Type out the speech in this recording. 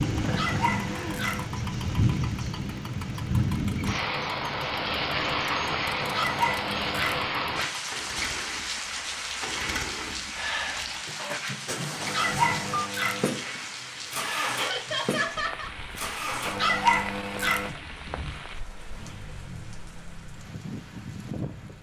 (no speech)